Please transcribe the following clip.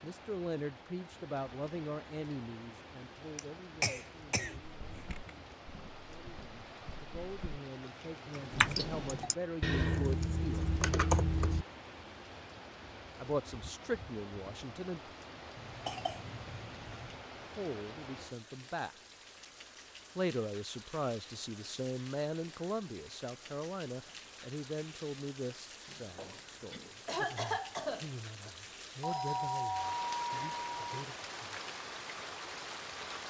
Mr. Leonard preached about loving our enemies and told everyone to go to him and shake hands and see how much better you would feel. I bought some strychnine in Washington and we sent them back. Later, I was surprised to see the same man in Columbia, South Carolina, and he then told me this sad story. More dead than alive.